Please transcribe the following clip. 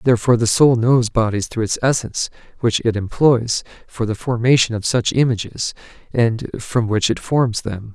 Therefore the soul knows bodies through its essence, which it employs for the formation of such images, and from which it forms them.